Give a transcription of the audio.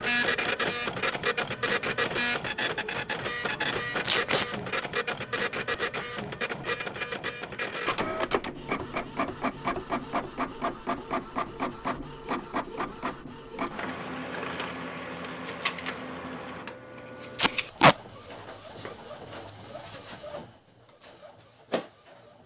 (no speech)